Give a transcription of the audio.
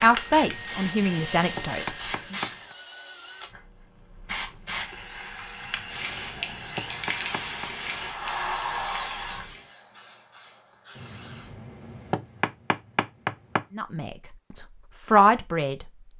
our face on hearing this anecdote. Nutmeg. Fried bread,